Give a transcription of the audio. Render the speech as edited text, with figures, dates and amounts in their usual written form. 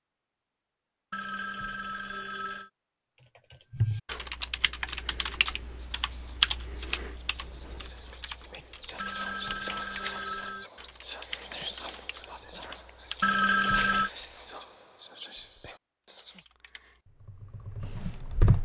(no speech)